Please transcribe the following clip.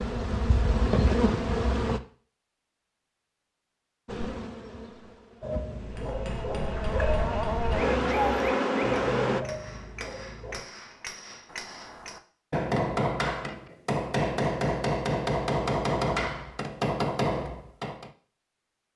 (no speech)